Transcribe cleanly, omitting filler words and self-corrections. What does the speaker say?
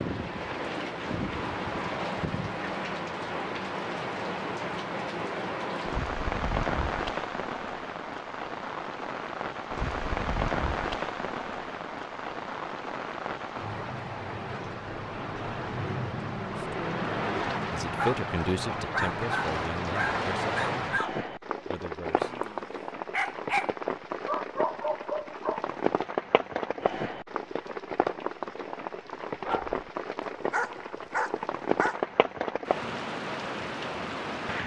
Filter conducive to tempers for a young man or the reverse.